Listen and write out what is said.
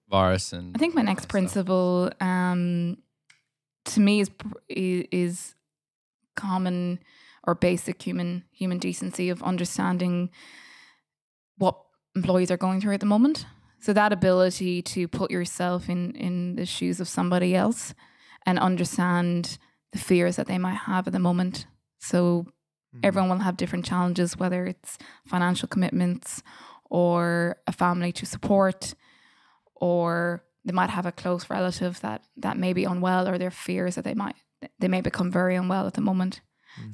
virus and. I think my next principle, to me, is common or basic human decency of understanding what employees are going through at the moment. So that ability to put yourself in the shoes of somebody else and understand the fears that they might have at the moment. So everyone will have different challenges, whether it's financial commitments or a family to support, or they might have a close relative that may be unwell, or their fears that they may become very unwell at the moment.